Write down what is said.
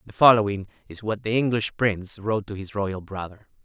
The following is what the English prince wrote to his royal brother.